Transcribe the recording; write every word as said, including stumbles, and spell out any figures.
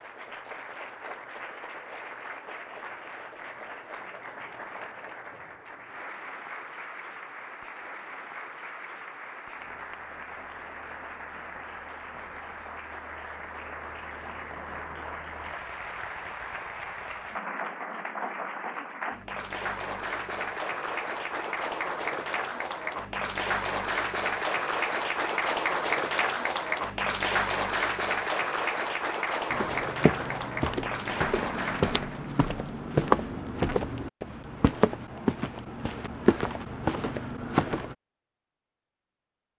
(no speech)